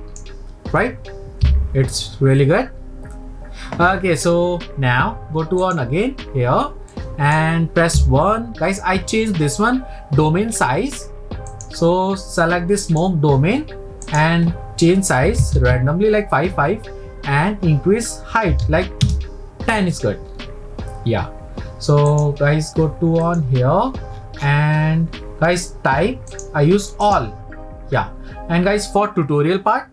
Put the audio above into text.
right? It's really good. Okay, so now go to on again here and press 1. Guys, I changed this one domain size. So select this smoke domain and change size randomly like 5 and increase height like 10 is good. Yeah. So guys, go to on here and guys type, I use all. Yeah. And guys, for tutorial part,